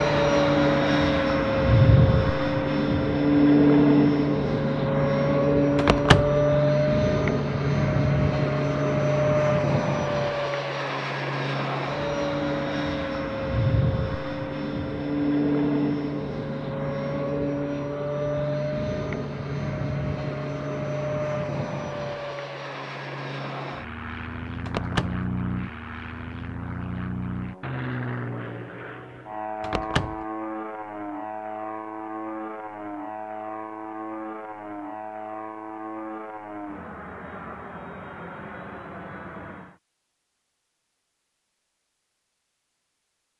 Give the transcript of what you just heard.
(no speech)